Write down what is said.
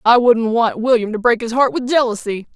I wouldn't want William to break his heart with jealousy.